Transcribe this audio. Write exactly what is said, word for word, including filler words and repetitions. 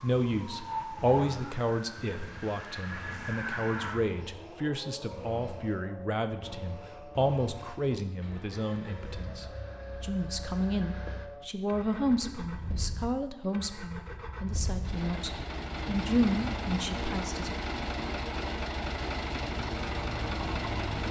No use. Always the coward's if blocked him, and the coward's rage, fiercest of all fury, ravaged him, almost crazing him with his own impotence. June was coming in. She wore her homespun, her scarlet homespun, and the Psyche note. And June, when she passed it,